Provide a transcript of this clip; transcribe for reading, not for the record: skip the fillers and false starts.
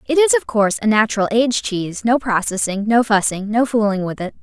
It is of course a natural aged cheese, no processing, no fussing, no fooling with it.